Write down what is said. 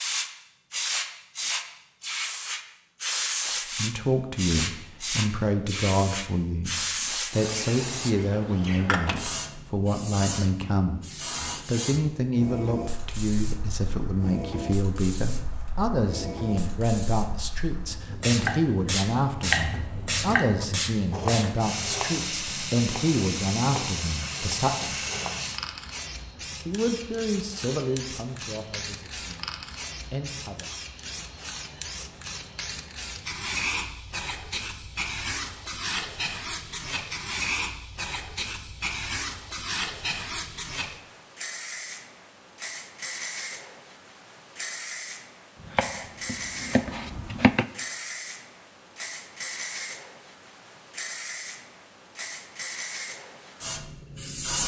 and talk to you and pray to God for you, that so together we may wait for what light may come. Does anything ever look to you as if it would make you feel better? Others again ran about the streets, and he would run after them. Others again ran about the streets, and he would run after them to supper. He would very civilly come to offer his attendance and cover.